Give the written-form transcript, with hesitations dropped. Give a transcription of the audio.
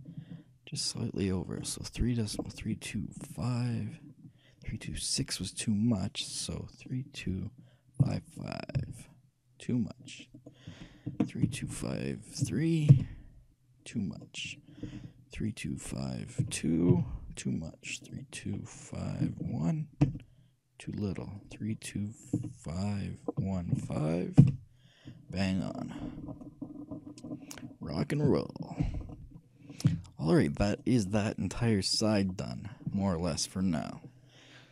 just slightly over. So 3.325. 326 was too much, so 3255. Too much. 3253. Too much. 3252. Too much. 3251. Too little. 32515. Bang on. Rock and roll. Alright, that is that entire side done, more or less, for now.